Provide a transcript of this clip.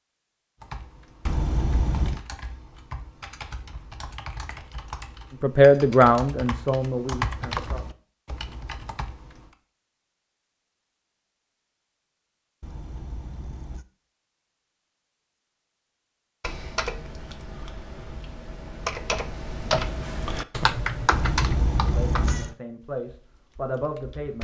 Prepared the ground and sown the wheat and the crop. Same place, but above the pavement.